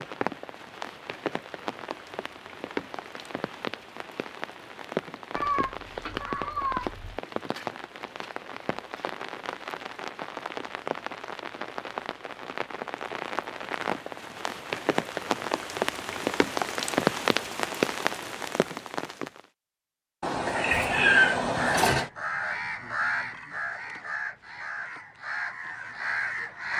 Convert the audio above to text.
(no speech)